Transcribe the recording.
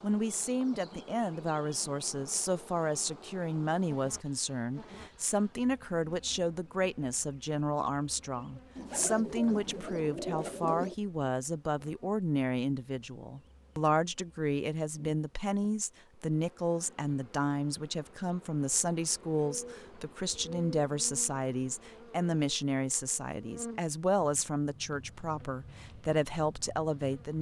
When we seemed at the end of our resources so far as securing money was concerned, something occurred which showed the greatness of General Armstrong, something which proved how far he was above the ordinary individual. To a large degree it has been the pennies, the nickels, and the dimes which have come from the Sunday schools, the Christian Endeavor societies, and the missionary societies, as well as from the church proper, that have helped to elevate the